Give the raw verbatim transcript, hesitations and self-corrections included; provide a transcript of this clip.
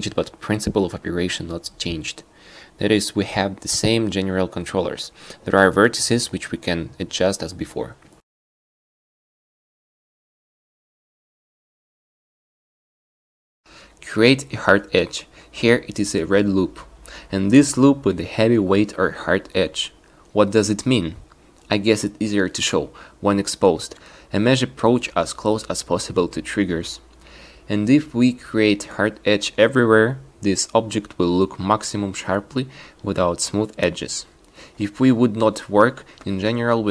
but principle of operation not changed. That is, we have the same general controllers. There are vertices which we can adjust as before. Create a hard edge. Here it is a red loop. And this loop with a heavy weight or hard edge. What does it mean? I guess it's easier to show when exposed. A mesh approach as close as possible to triggers. And if we create hard edge everywhere, this object will look maximum sharply without smooth edges. If we would not work in general with